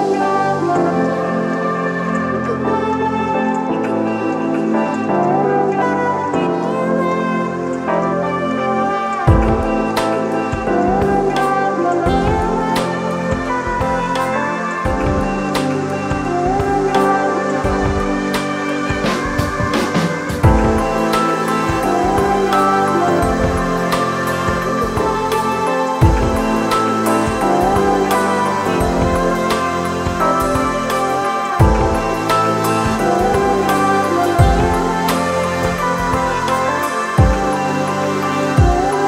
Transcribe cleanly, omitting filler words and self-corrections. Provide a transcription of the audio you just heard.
(no speech)